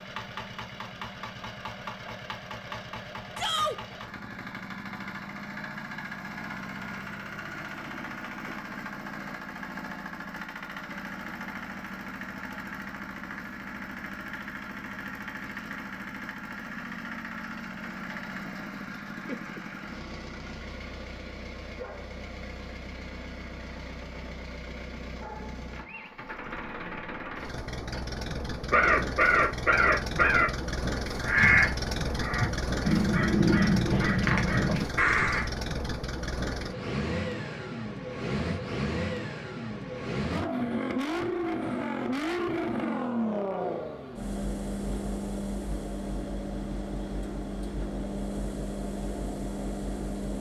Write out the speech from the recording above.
(no speech)